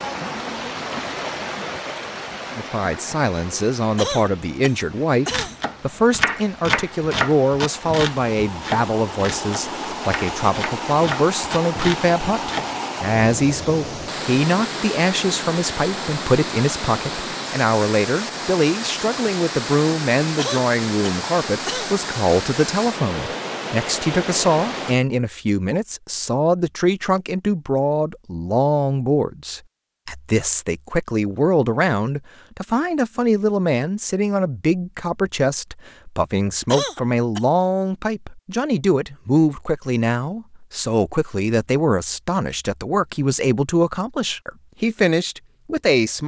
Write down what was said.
Defied silences on the part of the injured wife, the first inarticulate roar was followed by a babble of voices, like a tropical cloud bursts on a prefab hut. As he spoke, he knocked the ashes from his pipe and put it in his pocket. An hour later, Billy, struggling with the broom and the drawing room carpet, was called to the telephone. Next, he took a saw and, in a few minutes, sawed the tree trunk into broad, long boards. At this, they quickly whirled around to find a funny little man sitting on a big copper chest, puffing smoke from a long pipe. Johnny Dewett moved quickly now, so quickly that they were astonished at the work he was able to accomplish. He finished with a smile.